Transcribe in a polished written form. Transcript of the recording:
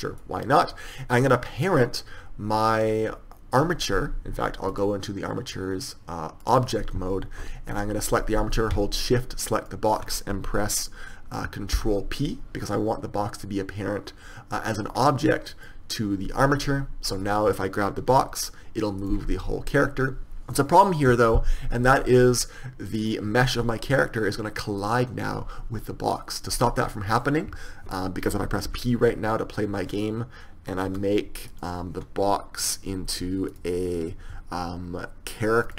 Sure, why not? I'm going to parent my armature. In fact, I'll go into the armature's object mode, and I'm going to select the armature, hold Shift, select the box, and press Control P, because I want the box to be a parent as an object to the armature. So now if I grab the box, it'll move the whole character. It's a problem here though, and that is the mesh of my character is going to collide now with the box. To stop that from happening, because if I press P right now to play my game and I make the box into a character